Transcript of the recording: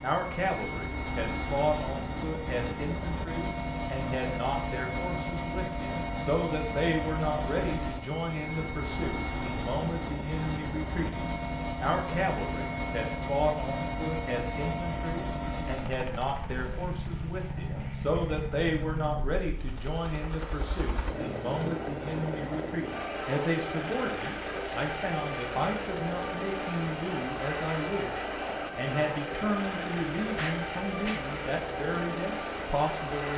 Our cavalry had fought on foot as infantry and had not their horses with them, so that they were not ready to join in the pursuit the moment the enemy retreated. Our cavalry had fought on foot as infantry and had not their horses with them, so that they were not ready to join in the pursuit the moment the enemy retreated. As a subordinate, I found that I could not make him do as I wished, and had determined to relieve him from duty that very day. Possible